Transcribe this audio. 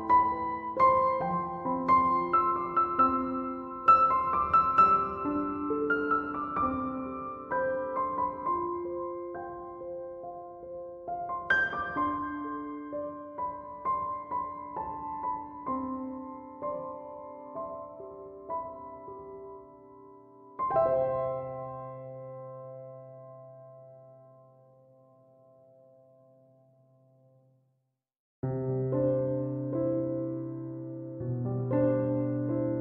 (no speech)